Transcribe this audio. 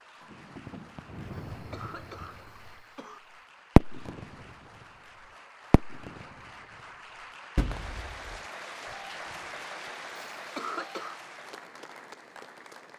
(no speech)